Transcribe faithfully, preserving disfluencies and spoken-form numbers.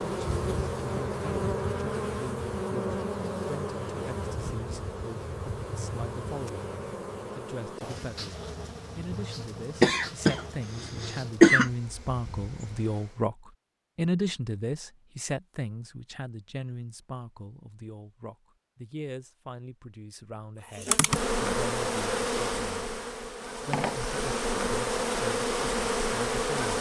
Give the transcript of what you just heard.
Like the following, addressed to the Federal. In addition to this, he said things which had the genuine sparkle of the old rock. In addition to this, he said things which had the genuine sparkle of the old rock. The years finally produce around a head.